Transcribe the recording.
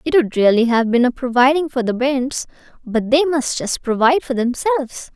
It would really have been a providing for the parents, but they must just provide for themselves.